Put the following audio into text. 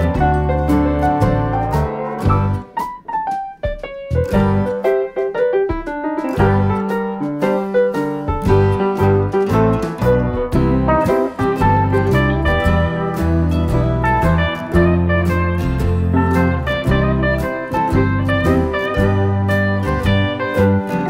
(no speech)